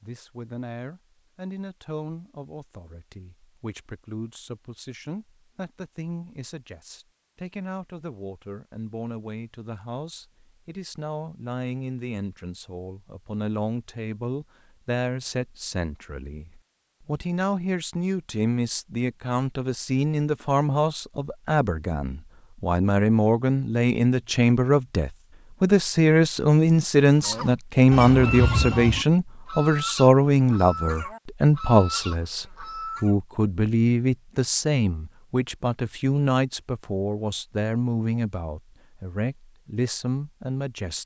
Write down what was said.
this with an air and in a tone of authority, which precludes supposition that the thing is a jest. Taken out of the water and borne away to the house, it is now lying in the entrance hall upon a long table there set centrally. What he now hears new to him is the account of a scene in the farmhouse of Abergann, while Mary Morgan lay in the chamber of death, with a series of incidents that came under the observation of her sorrowing lover, and pulseless, who could believe it the same which but a few nights before was there moving about, erect, lissom, and majestic,